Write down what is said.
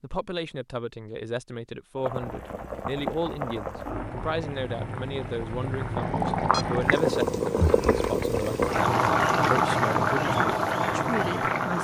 The population of Tabatinga is estimated at 400, nearly all Indians, comprising no doubt many of those wandering families who were never settled at the spots on the land.